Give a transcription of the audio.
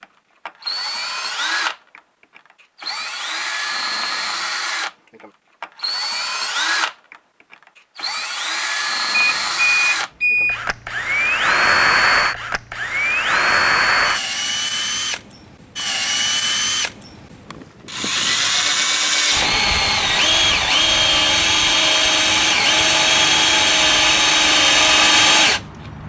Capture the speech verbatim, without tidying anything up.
(no speech)